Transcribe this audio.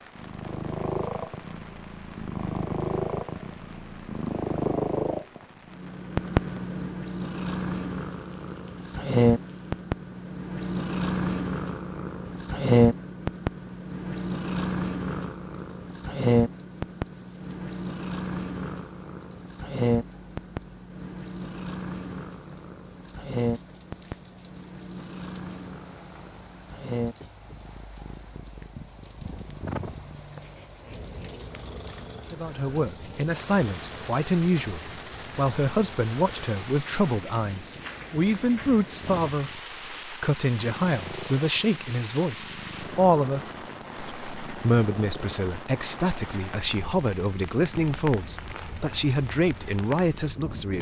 About her work in a silence quite unusual, while her husband watched her with troubled eyes. "We've been brutes, father," cut in Jehiel with a shake in his voice. "All of us," murmured Miss Priscilla ecstatically as she hovered over the glistening folds that she had draped in riotous luxury